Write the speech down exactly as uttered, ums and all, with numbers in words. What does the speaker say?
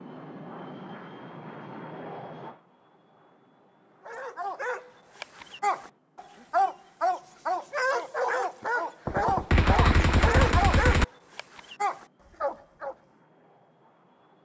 (no speech)